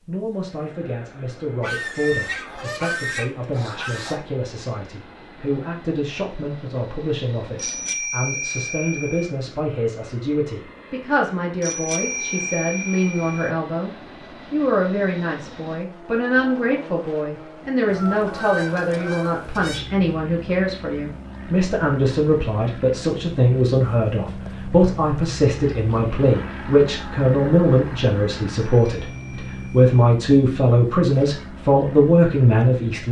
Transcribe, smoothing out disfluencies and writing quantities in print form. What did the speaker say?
Nor must I forget Mr. Robert Forder, the Secretary of the National Secular Society, who acted as shopman at our publishing office, and sustained the business by his assiduity. "Because, my dear boy," she said, leaning on her elbow, "you are a very nice boy, but an ungrateful boy, and there is no telling whether you will not punish anyone who cares for you." Mr. Anderson replied that such a thing was unheard of, but I persisted in my plea, which Colonel Milman generously supported. With my 2 fellow prisoners from the working men of East